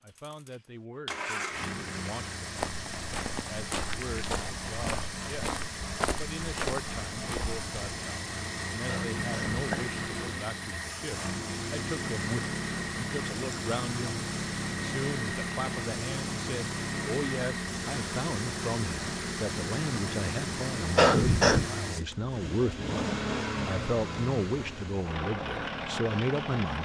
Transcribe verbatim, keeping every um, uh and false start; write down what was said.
I found that they were launched as they were jobs, yes. But in a short time, they both got down. And as they had no wish to go back to the ship, I took them with me. He took a look round him. Soon, with a clap of the hand, he said, "Oh yes, I found from him that the land which I had bought on my way is now worthless. I felt no wish to go and live there, so I made up my mind